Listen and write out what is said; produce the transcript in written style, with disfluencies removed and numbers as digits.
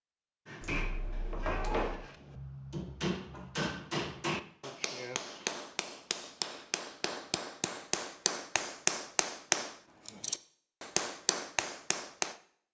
Yes.